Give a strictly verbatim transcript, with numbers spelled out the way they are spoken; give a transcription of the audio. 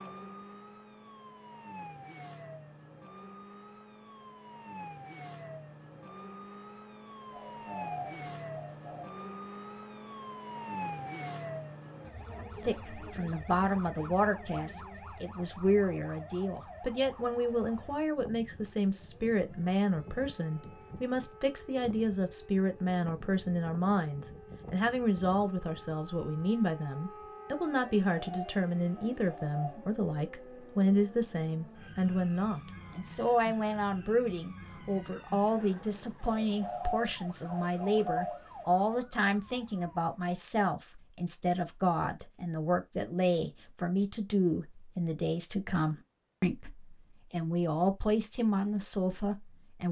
Ji. Ji. Ji. Ji. Thick from the bottom of the water cask, it was wearier a deal. But yet, when we will inquire what makes the same spirit man or person, we must fix the ideas of spirit, man, or person in our minds, and having resolved with ourselves what we mean by them, it will not be hard to determine in either of them, or the like, when it is the same, and when not. And so I went on brooding over all the disappointing portions of my labor, all the time thinking about myself instead of God and the work that lay for me to do in the days to come. And we all placed him on the sofa